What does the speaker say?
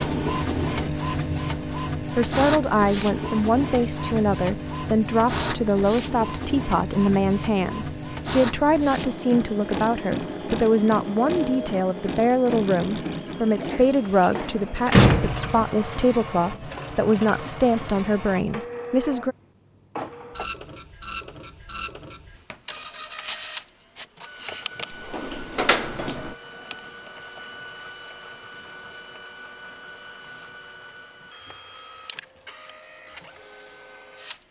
Her startled eyes went from one face to another, then dropped to the low-stopped teapot in the man's hands. She had tried not to seem to look about her, but there was not one detail of the bare little room, from its faded rug to the pattern of its spotless tablecloth, that was not stamped on her brain.